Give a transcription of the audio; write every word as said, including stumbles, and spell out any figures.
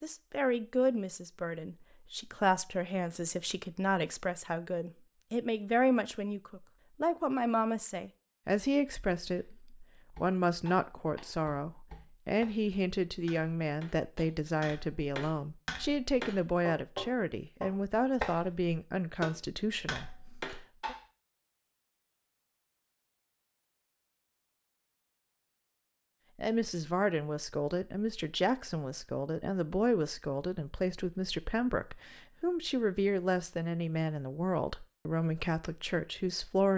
This very good, Missus Burden." She clasped her hands as if she could not express how good. "It make very much when you cook. Like what my mamma say." As he expressed it, one must not court sorrow, and he hinted to the young man that they desired to be alone. She had taken the boy out of charity, and without a thought of being unconstitutional. And Missus Varden was scolded, and Mister Jackson was scolded, and the boy was scolded and placed with Mister Pembroke, whom she revered less than any man in the world. The Roman Catholic Church, whose floor